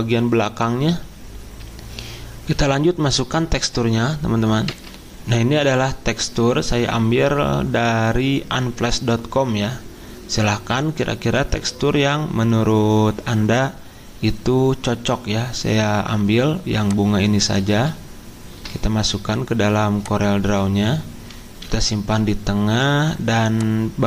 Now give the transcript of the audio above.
bagian belakangnya. Kita lanjut masukkan teksturnya, teman-teman. Nah, ini adalah tekstur saya ambil dari unflash.com ya. Silahkan kira-kira tekstur yang menurut Anda itu cocok ya. Saya ambil yang bunga ini saja. Kita masukkan ke dalam Corel Draw-nya. Kita simpan di tengah dan